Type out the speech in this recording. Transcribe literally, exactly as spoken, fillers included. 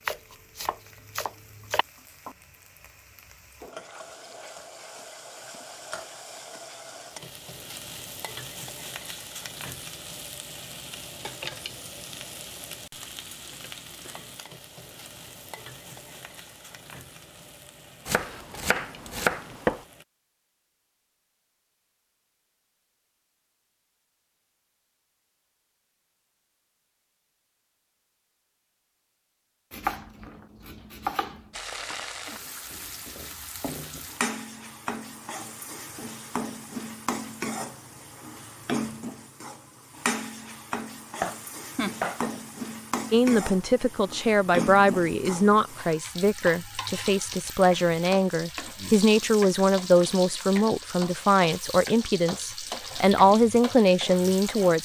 Gain the pontifical chair by bribery is not Christ's vicar to face displeasure and anger. His nature was one of those most remote from defiance or impudence, and all his inclination leaned towards